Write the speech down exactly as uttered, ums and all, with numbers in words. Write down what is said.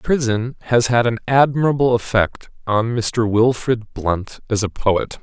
Prison has had an admirable effect on Mister Wilfrid Blunt as a poet.